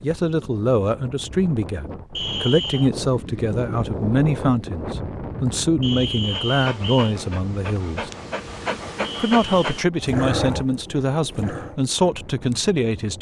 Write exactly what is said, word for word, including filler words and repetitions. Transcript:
Yet a little lower and a stream began, collecting itself together out of many fountains, and soon making a glad noise among the hills. Could not help attributing my sentiments to the husband, and sought to conciliate his